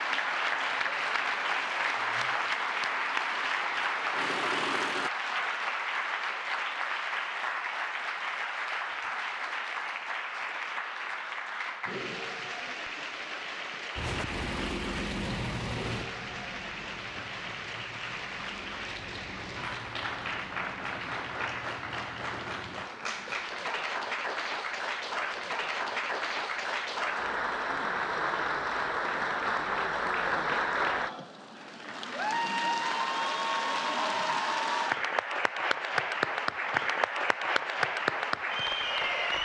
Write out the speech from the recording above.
(no speech)